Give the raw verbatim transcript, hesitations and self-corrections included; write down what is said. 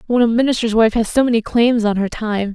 When a minister's wife has so many claims on her time,